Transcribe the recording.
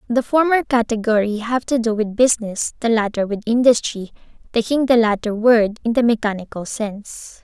The former category have to do with business, the latter with industry, taking the latter word in the mechanical sense.